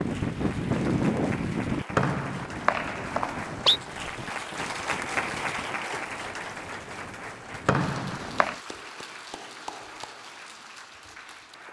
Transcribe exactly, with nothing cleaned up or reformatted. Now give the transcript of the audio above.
(no speech)